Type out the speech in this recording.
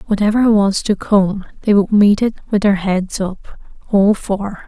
Whatever was to come, they would meet it with their heads up, all four.